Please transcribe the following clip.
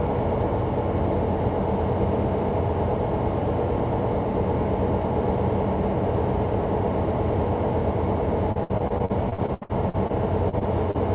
(no speech)